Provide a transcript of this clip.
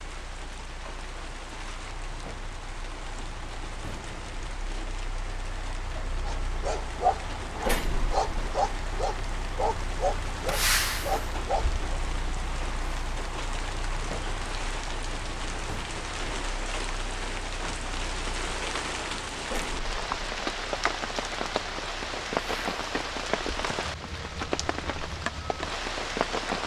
(no speech)